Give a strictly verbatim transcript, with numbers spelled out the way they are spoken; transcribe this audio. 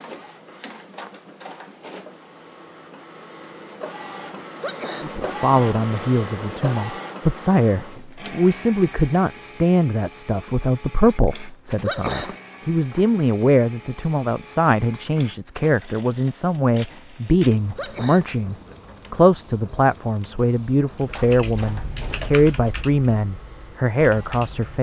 Followed on the heels of the tumult. "But, sire, we simply could not stand that stuff without the purple," said Asano. He was dimly aware that the tumult outside had changed its character, was in some way beating, marching. Close to the platform swayed a beautiful, fair woman, carried by three men, her hair across her face.